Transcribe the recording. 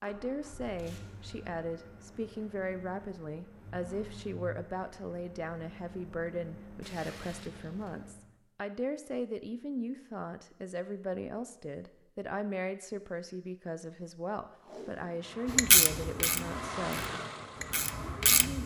I dare say," she added, speaking very rapidly, as if she were about to lay down a heavy burden which had oppressed her for months, "I dare say that even you thought, as everybody else did, that I married Sir Percy because of his wealth, but I assure you, dear, that it was not so.